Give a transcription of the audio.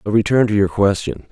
I'll return to your question.